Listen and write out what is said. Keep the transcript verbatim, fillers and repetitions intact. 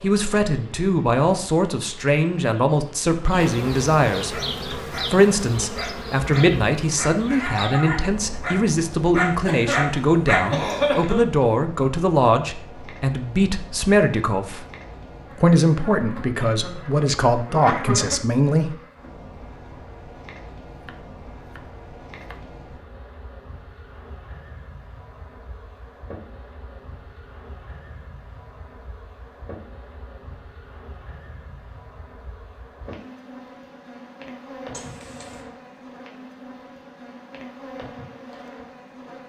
He was fretted, too, by all sorts of strange and almost surprising desires. For instance, after midnight he suddenly had an intense, irresistible inclination to go down, open the door, go to the lodge, and beat Smerdykov. Point is important because what is called thought consists mainly